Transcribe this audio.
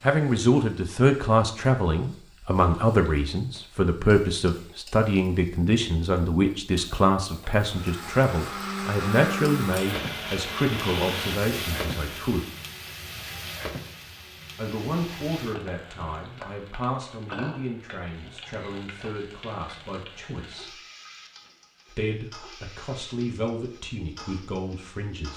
Having resorted to third-class travelling, among other reasons, for the purpose of studying the conditions under which this class of passengers travelled, I have naturally made as critical observations as I could. Over 1/4 of that time, I have passed on the Indian trains travelling third class by choice. Bed, a costly velvet tunic with gold fringes.